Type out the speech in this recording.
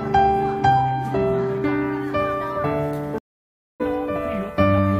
(no speech)